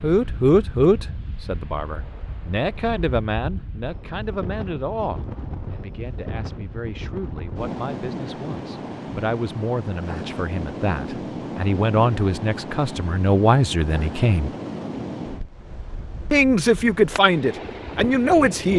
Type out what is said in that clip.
"Hoot, hoot, hoot," said the barber. "Nae kind of a man, nae kind of a man at all," and began to ask me very shrewdly what my business was. But I was more than a match for him at that, and he went on to his next customer no wiser than he came. "Things if you could find it, and you know it's here.